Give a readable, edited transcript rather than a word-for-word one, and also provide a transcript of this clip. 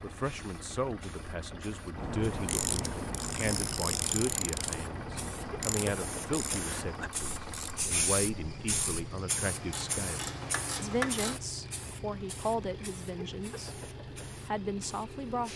Refreshments sold to the passengers were dirty-looking, handed by dirtier hands, coming out of filthy receptacles and weighed in equally unattractive scales. His vengeance, for he called it his vengeance, had been softly brought